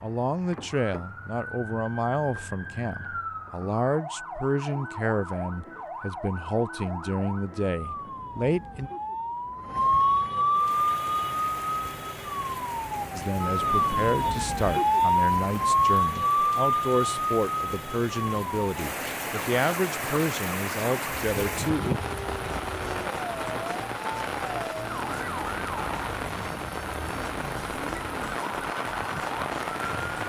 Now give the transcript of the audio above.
Along the trail, not over a mile from camp, a large Persian caravan has been halting during the day. Late in them as prepared to start on their night's journey. Outdoor sport of the Persian nobility, but the average Persian is altogether too